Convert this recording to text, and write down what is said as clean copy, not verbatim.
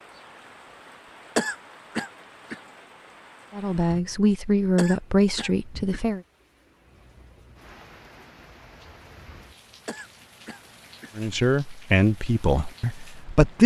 Saddlebags, we three rode up Bray Street to the ferry. Furniture and people. But